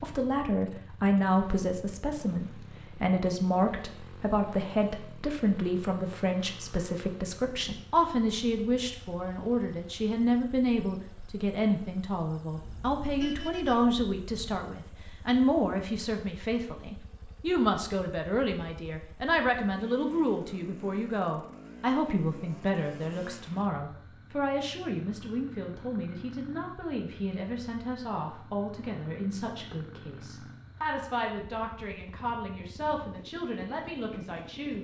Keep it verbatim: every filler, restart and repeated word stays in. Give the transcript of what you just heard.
Of the latter I now possess a specimen, and it is marked about the head differently from the French specific description. Often as she had wished for and ordered it, she had never been able to get anything tolerable. "I'll pay you twenty dollars a week to start with, and more if you serve me faithfully." "You must go to bed early, my dear, and I recommend a little gruel to you before you go. I hope you will think better of their looks tomorrow, for I assure you Mister Wingfield told me that he did not believe he had ever sent us off altogether in such good case." "Satisfied with doctoring and coddling yourself and the children, and let me look as I choose.